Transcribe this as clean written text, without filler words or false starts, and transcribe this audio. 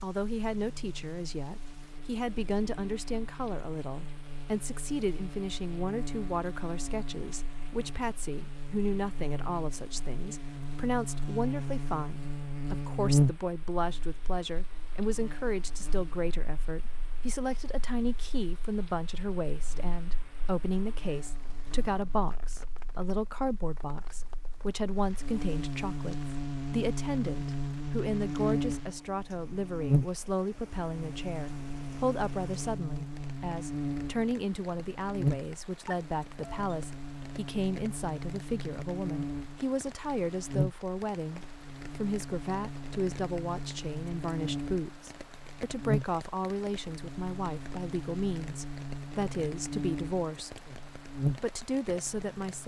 Although he had no teacher as yet, he had begun to understand color a little, and succeeded in finishing 1 or 2 watercolor sketches, which Patsy, who knew nothing at all of such things, pronounced wonderfully fine. Of course the boy blushed with pleasure, and was encouraged to still greater effort. He selected a tiny key from the bunch at her waist, and, opening the case, took out a box, a little cardboard box, which had once contained chocolates. The attendant, who in the gorgeous Estrato livery was slowly propelling their chair, pulled up rather suddenly, as, turning into one of the alleyways which led back to the palace, he came in sight of the figure of a woman. He was attired as though for a wedding, from his cravat to his double watch chain and varnished boots, or to break off all relations with my wife by legal means, that is, to be divorced. But to do this so that my